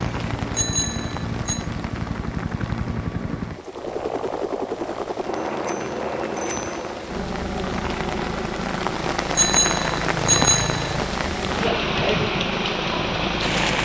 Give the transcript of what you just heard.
(no speech)